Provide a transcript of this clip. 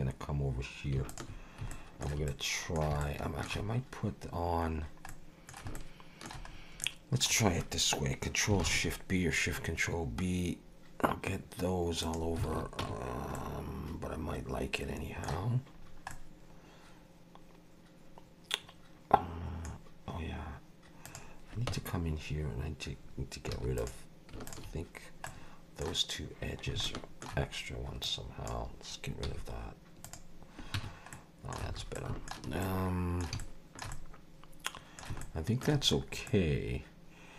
gonna come over here. I'm gonna try. I might put on. Let's try it this way. Control Shift B or Shift Control B. I'll get those all over, but I might like it anyhow. Oh yeah, I need to come in here and I need to get rid of, I think, those two edges are extra ones somehow. Let's get rid of that. Oh, that's better. I think that's okay.